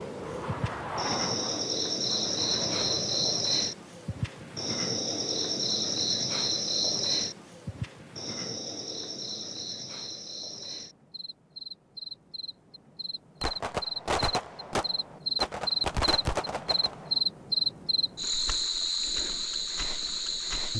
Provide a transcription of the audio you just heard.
(no speech)